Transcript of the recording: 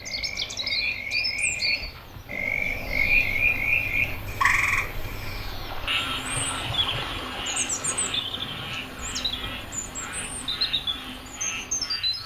(no speech)